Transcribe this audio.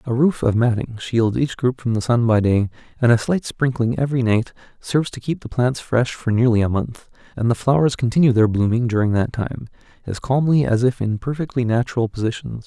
A roof of matting shields each group from the sun by day, and a slight sprinkling every night serves to keep the plants fresh for nearly a month, and the flowers continue their blooming during that time, as calmly as if in perfectly natural positions.